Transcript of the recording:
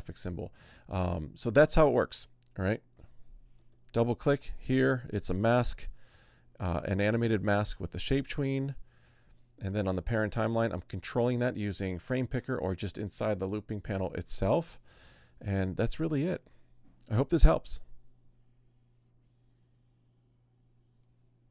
symbol. So that's how it works. All right. Double click here. It's a mask, an animated mask with the shape tween. And then on the parent timeline, I'm controlling that using Frame Picker or just inside the looping panel itself. And that's really it. I hope this helps.